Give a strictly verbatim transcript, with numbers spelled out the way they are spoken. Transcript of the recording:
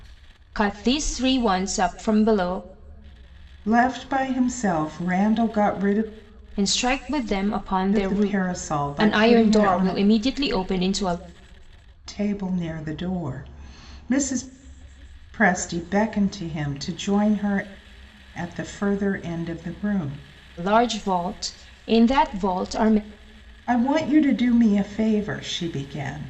Cut these three ones up from below. Left by himself, Randall got rid of and strike with them upon their root. Parasol An iron door will immediately open into a table near the door. Missus Presty beckoned to him to join her at the further end of the room. A large vault. In that vault are... I want you to do me a favor, she began.